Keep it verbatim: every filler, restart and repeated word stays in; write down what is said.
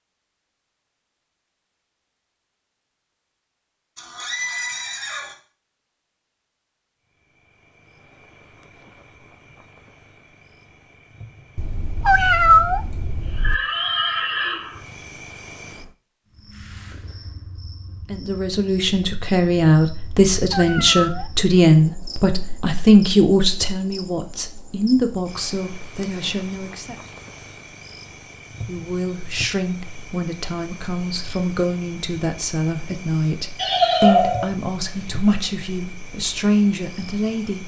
And the resolution to carry out this adventure to the end. But I think you ought to tell me what's in the box so that I shall know exactly. You will shrink when the time comes from going into that cellar at night. I think I'm asking too much of you, a stranger and a lady.